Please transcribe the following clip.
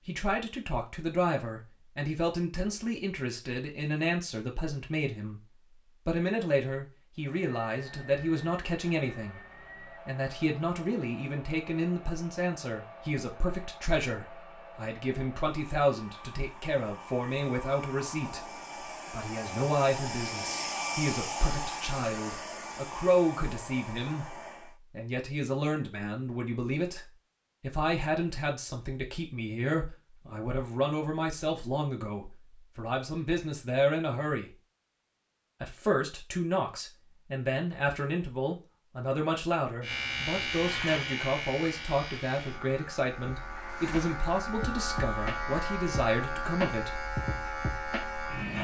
He tried to talk to the driver, and he felt intensely interested in an answer the peasant made him. But a minute later he realized that he was not catching anything, and that he had not really even taken in the peasant's answer. "He is a perfect treasure. I'd give him 20,000 to take care of for me without a receipt. But he has no eye for business. He is a perfect child. A crow could deceive him. And yet he is a learned man, would you believe it? If I hadn't had something to keep me here, I would have run over myself long ago, for I've some business there in a hurry." At first 2 knocks, and then, after an interval, another much louder. But though Smerdyakov always talked of that with great excitement, it was impossible to discover what he desired to come of it.